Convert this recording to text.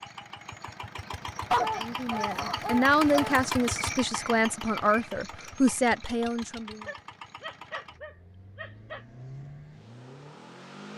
And now and then casting a suspicious glance upon Arthur, who sat pale and trembling.